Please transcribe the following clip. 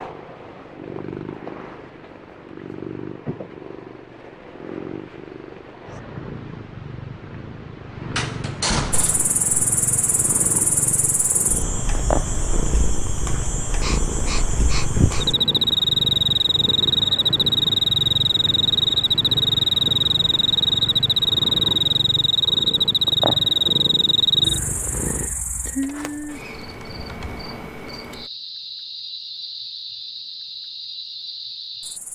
(no speech)